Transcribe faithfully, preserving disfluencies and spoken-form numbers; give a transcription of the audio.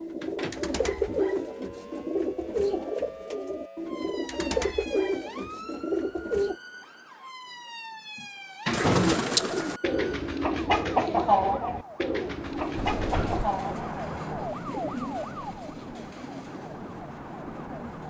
(no speech)